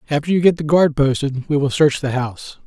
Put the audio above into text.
After you get the guard posted, we will search the house.